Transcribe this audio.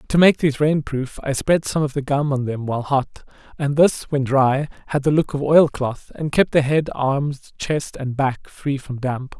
To make these rainproof, I spread some of the gum on them while hot, and this, when dry, had the look of oilcloth and kept the head, arms, chest, and back free from damp.